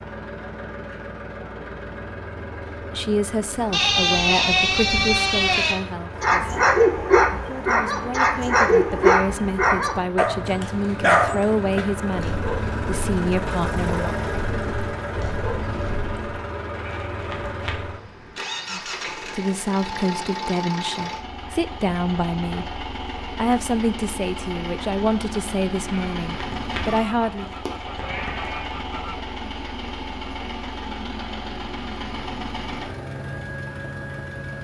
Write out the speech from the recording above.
She is herself aware of the critical state of her health. Matilda was well acquainted with the various methods by which a gentleman can throw away his money, the senior partner in life. To the south coast of Devonshire. Sit down by me. I have something to say to you which I wanted to say this morning, but I hardly...